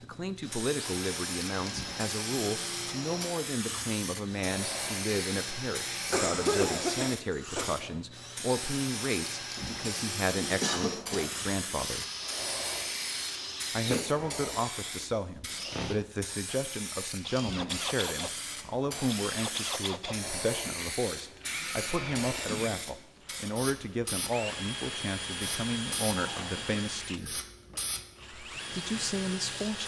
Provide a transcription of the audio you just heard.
The claim to political liberty amounts, as a rule, to no more than the claim of a man to live in a parish without observing sanitary precautions or paying rates because he had an excellent great-grandfather. I had several good offers to sell him, but at the suggestion of some gentlemen in Sheridan, all of whom were anxious to obtain possession of the horse, I put him up at a raffle, in order to give them all an equal chance of becoming the owner of the famous steed. Did you say a misfortune?